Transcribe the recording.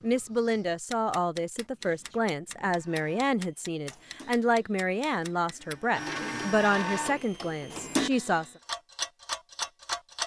Miss Belinda saw all this at the first glance, as Marianne had seen it, and like Marianne, lost her breath. But on her second glance, she saw something.